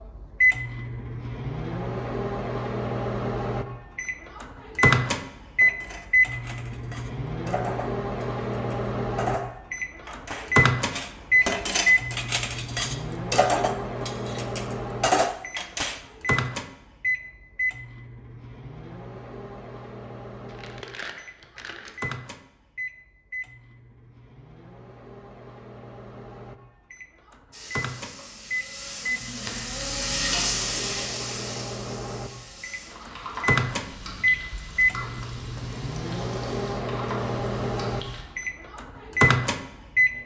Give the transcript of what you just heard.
(no speech)